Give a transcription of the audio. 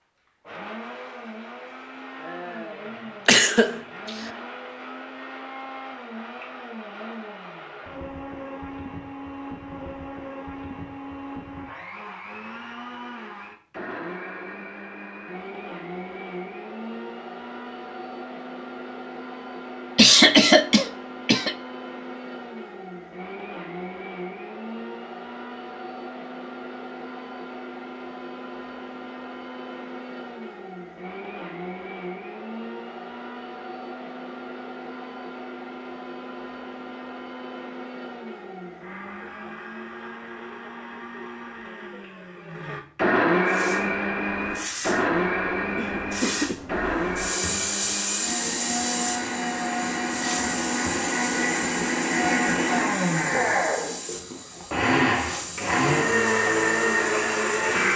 (no speech)